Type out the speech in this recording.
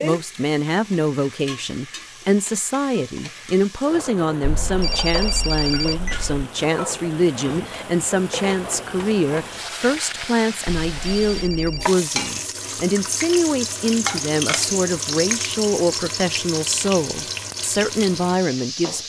Most men have no vocation, and society, in imposing on them some chance language, some chance religion, and some chance career, first plants an ideal in their bosoms and insinuates into them a sort of racial or professional soul. Certain environment gives